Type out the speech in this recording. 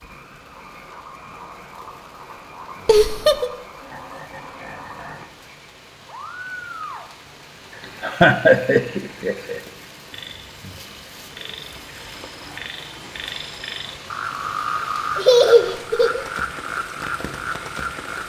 (no speech)